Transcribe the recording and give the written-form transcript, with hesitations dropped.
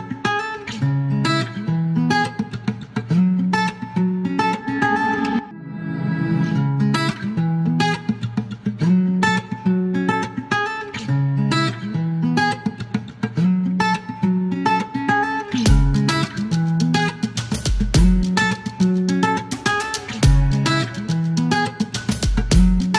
(no speech)